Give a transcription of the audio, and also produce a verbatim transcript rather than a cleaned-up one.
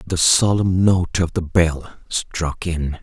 The solemn note of the bell struck in.